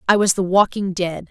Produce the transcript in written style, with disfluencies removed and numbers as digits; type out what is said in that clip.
I was the walking dead.